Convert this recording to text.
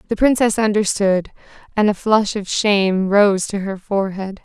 The princess understood, and a flush of shame rose to her forehead.